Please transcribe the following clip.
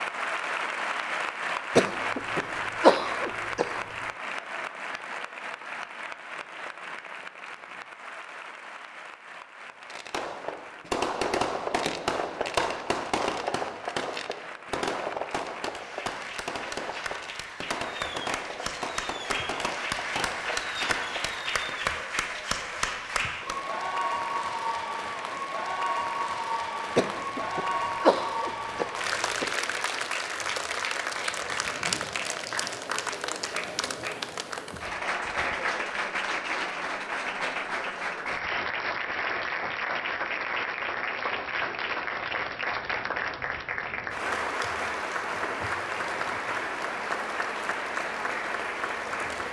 (no speech)